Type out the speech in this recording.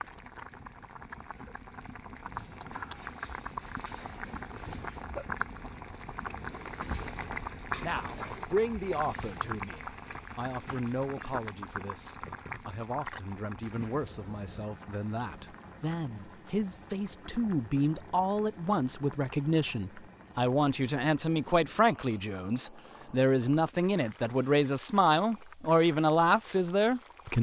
Now, bring the offer to me. I offer no apology for this. I have often dreamt even worse of myself than that. Then, his face too beamed all at once with recognition. I want you to answer me quite frankly, Jones. There is nothing in it that would raise a smile, or even a laugh, is there?